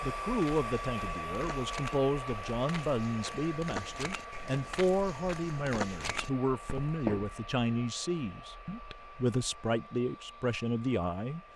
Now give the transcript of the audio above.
The crew of the Tankadere was composed of John Bunsby, the master, and 4 hardy mariners who were familiar with the Chinese seas. With a sprightly expression of the eye,